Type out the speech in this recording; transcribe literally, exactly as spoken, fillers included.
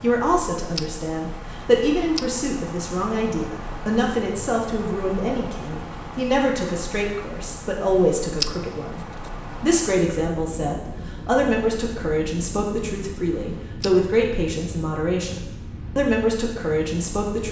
You are also to understand that even in pursuit of this wrong idea, enough in itself to have ruined any king, he never took a straight course, but always took a crooked one. This great example set, other members took courage and spoke the truth freely, though with great patience and moderation. Other members took courage and spoke the truth